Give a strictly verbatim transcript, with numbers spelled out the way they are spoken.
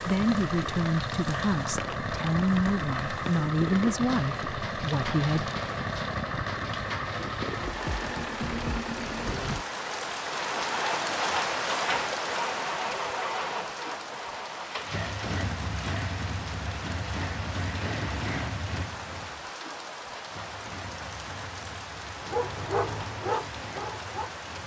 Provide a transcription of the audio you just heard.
Then he returned to the house, telling no one, not even his wife, what he had